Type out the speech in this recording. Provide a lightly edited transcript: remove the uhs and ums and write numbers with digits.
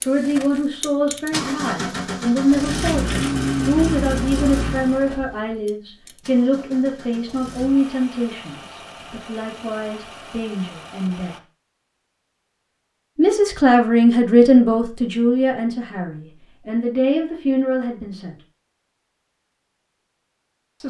For anyone who soars very high and will never falter, who without even a tremor of her eyelids can look in the face not only temptations, but likewise danger and death. Mrs. Clavering had written both to Julia and to Harry, and the day of the funeral had been set.